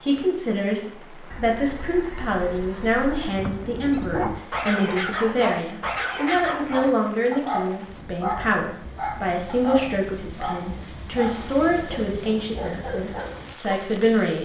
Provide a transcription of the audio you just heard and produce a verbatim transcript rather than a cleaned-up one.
He considered that this principality was now in the hands of the Emperor and the Duke of Bavaria, and that it was no longer in the King of Spain's power, by a single stroke of his pen, to restore it to its ancient master. Sikes had been raised.